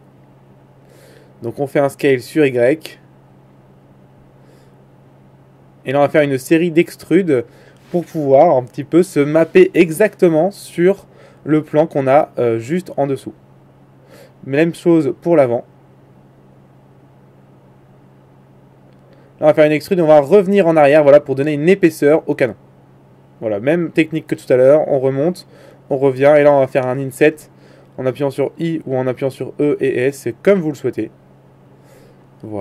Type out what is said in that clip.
Donc on fait un scale sur Y. Et là on va faire une série d'extrudes pour pouvoir un petit peu se mapper exactement sur le plan qu'on a juste en dessous. Même chose pour l'avant. Là on va faire une extrude et on va revenir en arrière, voilà, pour donner une épaisseur au canon. Voilà, même technique que tout à l'heure, on remonte, on revient, et là on va faire un inset en appuyant sur I ou en appuyant sur E et S, c'est comme vous le souhaitez.